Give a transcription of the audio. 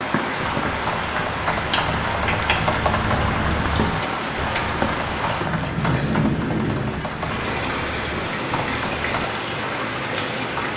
(no speech)